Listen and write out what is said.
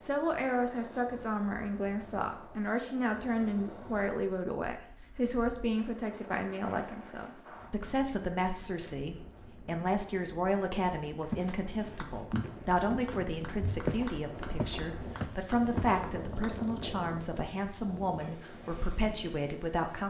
Several arrows had struck his armor, and glanced off, and Archie now turned and quietly rode away, his horse being protected by a male like himself. The success of the Mastercy in last year's Royal Academy was incontestable, not only for the intrinsic beauty of the picture, but from the fact that the personal charms of a handsome woman were perpetuated without compromise.